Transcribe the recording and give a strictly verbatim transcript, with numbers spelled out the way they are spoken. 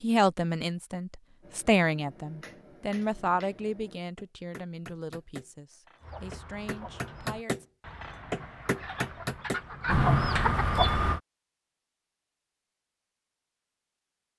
He held them an instant, staring at them, then methodically began to tear them into little pieces. A strange, tired...